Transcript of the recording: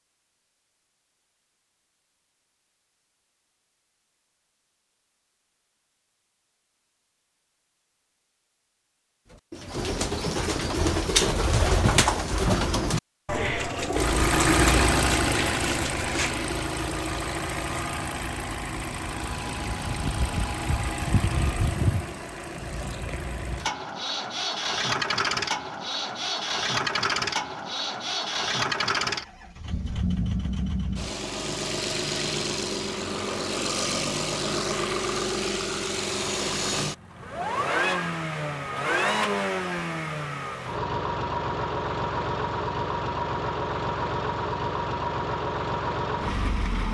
(no speech)